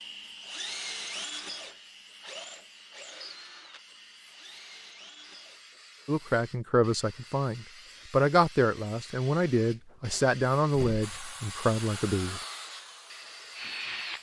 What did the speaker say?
Little crack and crevice I could find. But I got there at last, and when I did, I sat down on the ledge and cried like a baby.